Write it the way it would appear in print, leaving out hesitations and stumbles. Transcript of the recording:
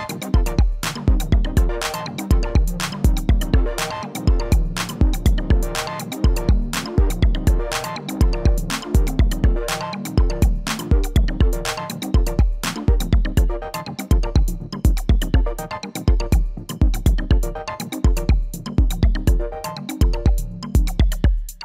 (no speech)